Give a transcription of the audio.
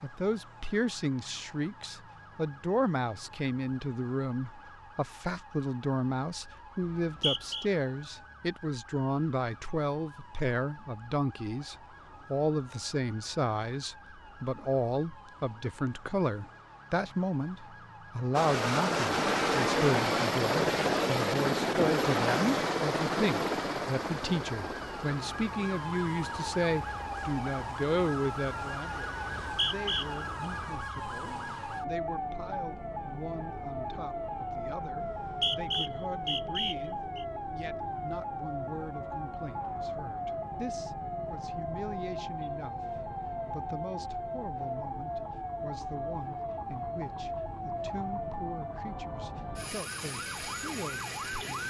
At those piercing shrieks, a dormouse came into the room, a fat little dormouse who lived upstairs. It was drawn by 12 pair of donkeys, all of the same size, but all of different color. That moment, a loud knocking was heard at the door, and a voice called to them, "What do you think?" that the teacher, when speaking of you, used to say, "Do not go with that rabbit." They were uncomfortable. They were piled one on top of the other. They could hardly breathe, yet not one word of complaint was heard. This was humiliation enough, but the most horrible moment was the one in which the two poor creatures felt their tails